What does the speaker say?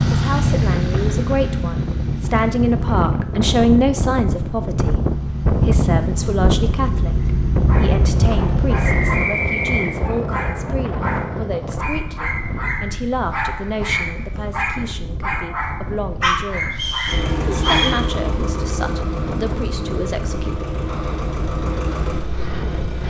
His house at Langley was a great one, standing in a park and showing no signs of poverty. His servants were largely Catholic. He entertained priests and refugees of all kinds freely, although discreetly, and he laughed at the notion that the persecution could be of long endurance. "Is that matter of Mr. Sutton, the priest who was executed?"